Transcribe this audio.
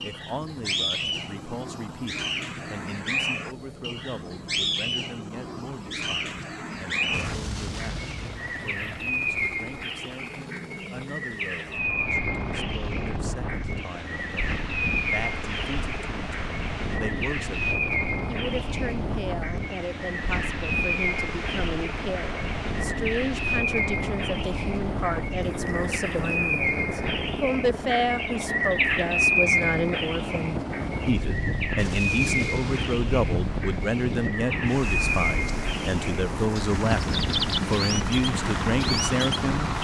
If on they rush, repulse repeat, an indecent overthrow doubled would render them yet more disheartened, and following the rapid, for infused with rank of Seraphim, another row to explode their second time of day. Back defeated to return, they were so good. He would have turned pale had it been possible for him to become any paler. Strange contradictions of the human heart at its most sublime moments. Combeferre, who spoke thus, was not an orphan. Heated, an indecent overthrow doubled would render them yet more despised, and to their foes a laughter, for infused with rank of Seraphim,